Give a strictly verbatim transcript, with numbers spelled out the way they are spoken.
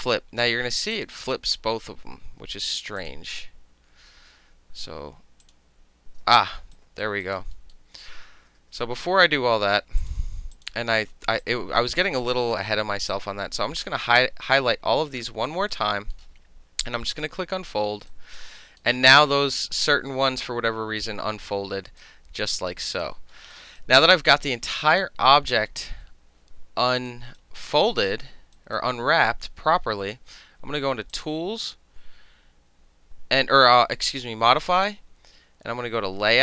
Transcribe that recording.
flip. Now you're going to see it flips both of them, which is strange. So, ah, there we go. So before I do all that, and I I, it, I was getting a little ahead of myself on that, so I'm just going to hi highlight all of these one more time, and I'm just going to click unfold, and now those certain ones, for whatever reason, unfolded just like so. Now that I've got the entire object unfolded or unwrapped properly, I'm going to go into Tools, and or uh, excuse me, Modify, and I'm going to go to Layout.